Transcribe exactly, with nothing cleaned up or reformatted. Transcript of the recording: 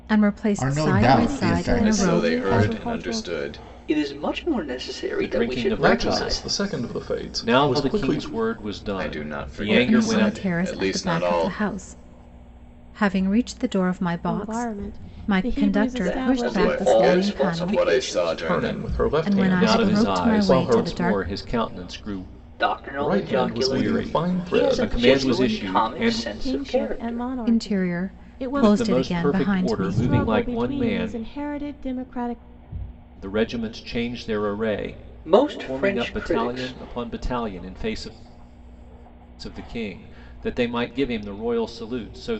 and were placed no side by side in a row. So they heard and understood. It is much more necessary that we should recognize the second of the fates. Now was the king's word was done. I do not forget. The anger went up, at least not all. The house. Having reached the door of my box, my conductor pushed back the sliding panel, what I saw turning with her left and when I groped my way to the dark, his countenance grew doctrinal and jocular. He has a command was issued, and sense of character. Interior closed it again behind me. Moving like one man. Inherited democratic. The regiments changed their array, most forming French up battalion critics. upon battalion in face of, of the king, that they might give him the royal salute. So